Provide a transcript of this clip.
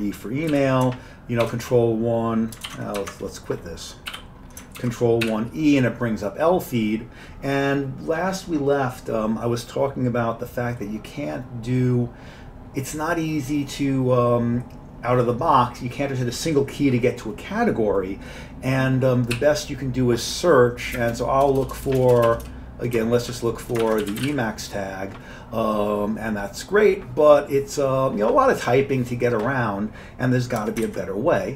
E for email, you know, Control 1, let's quit this. Control 1E, and it brings up Lfeed. And last we left, I was talking about the fact that you can't do, it's not easy to, out of the box, you can't just hit a single key to get to a category. And the best you can do is search. And so I'll look for, again, let's just look for the Emacs tag, and that's great, but it's you know, a lot of typing to get around, and there's got to be a better way.